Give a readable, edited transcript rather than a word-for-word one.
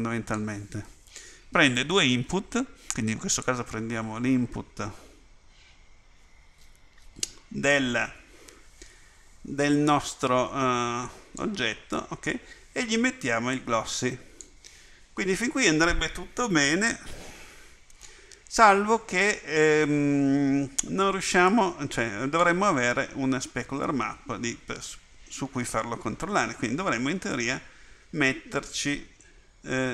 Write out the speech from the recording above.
fondamentalmente prende due input, quindi in questo caso prendiamo l'input del nostro oggetto, ok, e gli mettiamo il glossy. Quindi fin qui andrebbe tutto bene, salvo che non riusciamo, cioè dovremmo avere una specular map su cui farlo controllare, quindi dovremmo in teoria metterci